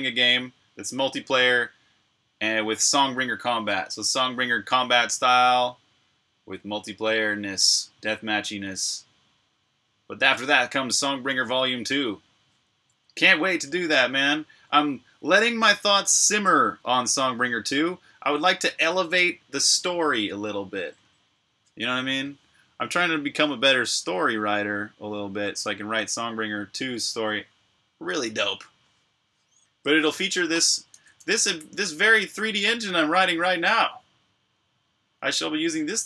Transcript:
a game that's multiplayer and with Songbringer combat. So Songbringer combat style with multiplayerness, deathmatchiness. But after that comes Songbringer Volume 2. Can't wait to do that, man. I'm letting my thoughts simmer on Songbringer 2. I would like to elevate the story a little bit. You know what I mean? I'm trying to become a better story writer a little bit so I can write Songbringer 2's story. Really dope. But it'll feature this very 3D engine I'm writing right now. I shall be using this